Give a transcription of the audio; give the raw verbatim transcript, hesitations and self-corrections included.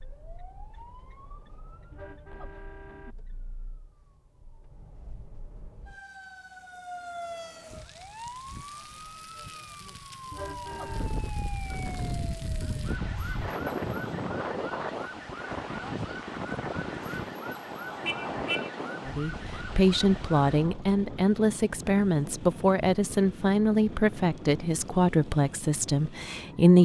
Patient plotting and endless experiments before Edison finally perfected his quadruplex system in the